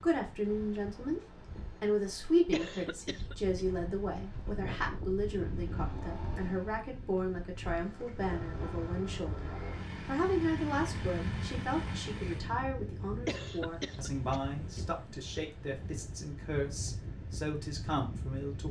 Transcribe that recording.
Good afternoon, gentlemen. And with a sweeping courtesy, Josie led the way, with her hat belligerently cocked up, and her racket borne like a triumphal banner over one shoulder. For having had the last word, she felt that she could retire with the honours of war. Passing by, stopped to shake their fists and curse, so 'tis come from ill to